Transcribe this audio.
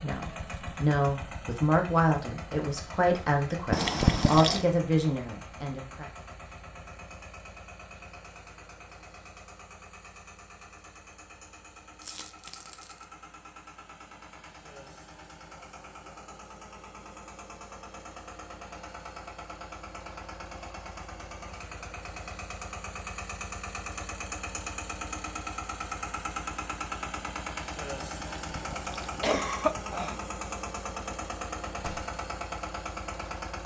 No, with Mark Wilder, it was quite out of the question. Altogether visionary and impractical.